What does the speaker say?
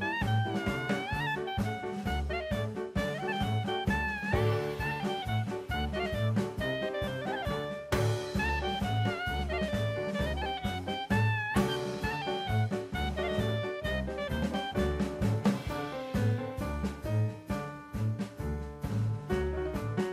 (no speech)